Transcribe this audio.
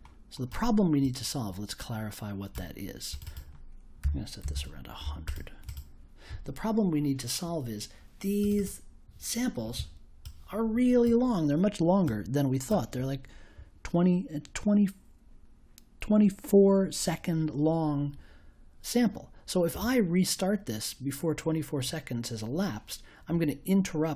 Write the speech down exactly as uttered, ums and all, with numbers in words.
So the problem we need to solve, let's clarify what that is. I'm going to set this around one hundred. The problem we need to solve is these samples are really long. They're much longer than we thought. They're like twenty, twenty, twenty-four second long sample. So if I restart this before twenty-four seconds has elapsed, I'm going to interrupt